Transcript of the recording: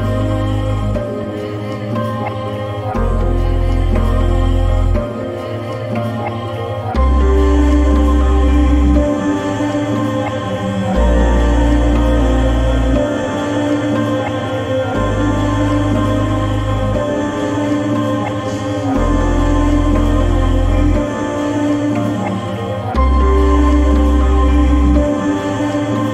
(no speech)